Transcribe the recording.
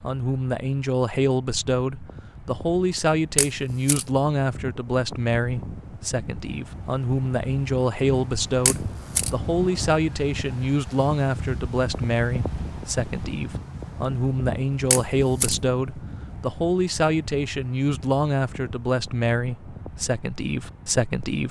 on whom the angel hail bestowed, the holy salutation used long after to blessed Mary, second Eve, on whom the angel hail bestowed, the holy salutation used long after to blessed Mary, second Eve, on whom the angel hail bestowed, the holy salutation used long after to blessed Mary, second Eve,